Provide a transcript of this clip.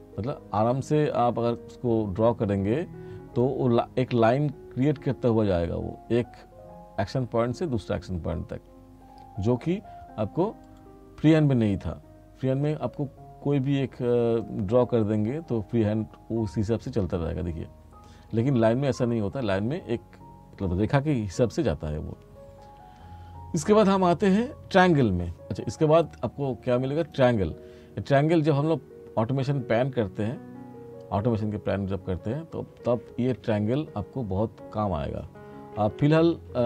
मतलब आराम से आप अगर उसको ड्रॉ करेंगे तो वो एक लाइन क्रिएट करता हुआ जाएगा, वो एक एक्शन पॉइंट से दूसरा एक्शन पॉइंट तक, जो कि आपको फ्री हैंड में नहीं था। फ्री हैंड में आपको कोई भी एक ड्रॉ कर देंगे तो फ्री हैंड उस हिसाब से चलता रहेगा, देखिए। लेकिन लाइन में ऐसा नहीं होता, लाइन में एक मतलब रेखा के हिसाब से जाता है वो। इसके बाद हम आते हैं ट्रायंगल में। अच्छा, इसके बाद आपको क्या मिलेगा? ट्रायंगल। ट्रायंगल जब हम लोग ऑटोमेशन प्लान करते हैं, ऑटोमेशन के प्लान जब करते हैं तो तब ये ट्रायंगल आपको बहुत काम आएगा। आप फिलहाल